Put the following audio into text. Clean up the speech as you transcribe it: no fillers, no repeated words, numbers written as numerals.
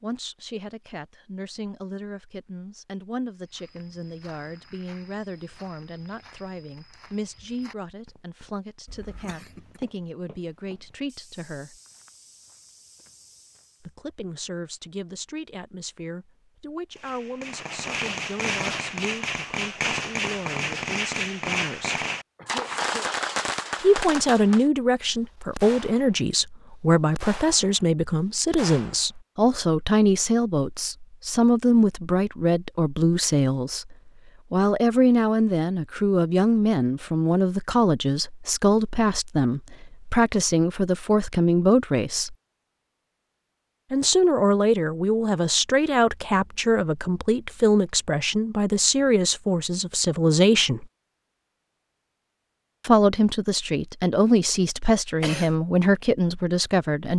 Once she had a cat nursing a litter of kittens, and one of the chickens in the yard, being rather deformed and not thriving, Miss G brought it and flung it to the cat, thinking it would be a great treat to her. The clipping serves to give the street atmosphere to which our woman's suffrage Joan of Arc's moved to conquest and glory with unstained banners. He points out a new direction for old energies, whereby professors may become citizens. Also tiny sailboats, some of them with bright red or blue sails, while every now and then a crew of young men from one of the colleges sculled past them, practicing for the forthcoming boat race. And sooner or later we will have a straight-out capture of a complete film expression by the serious forces of civilization. Followed him to the street and only ceased pestering him when her kittens were discovered and